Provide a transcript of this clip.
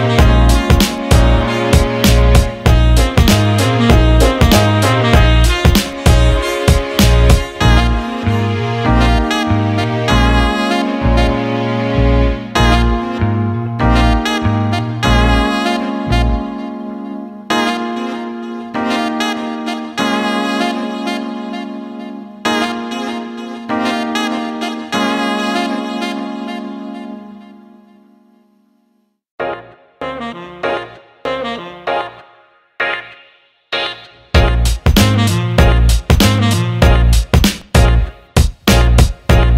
(no speech)